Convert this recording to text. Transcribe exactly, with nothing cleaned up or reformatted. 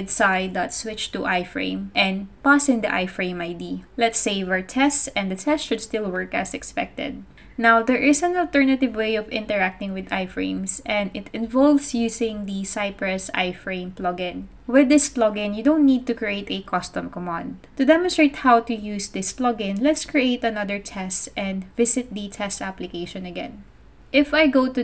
side.switch to iframe and pass in the iframe I D. Let's save our tests, and the test should still work as expected. Now, there is an alternative way of interacting with iframes, and it involves using the Cypress iframe plugin. With this plugin, you don't need to create a custom command. To demonstrate how to use this plugin, let's create another test and visit the test application again. If I go to